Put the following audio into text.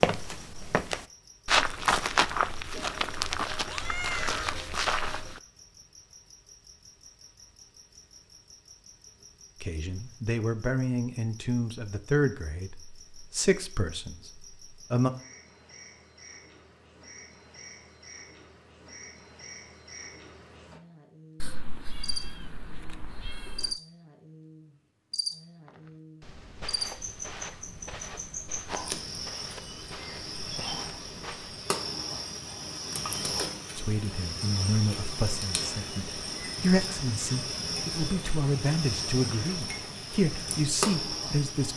Occasion, they were burying in tombs of the 3rd grade 6 persons. Persuaded him in a murmur of fussy excitement. Your Excellency, it will be to our advantage to agree. Here, you see, there's this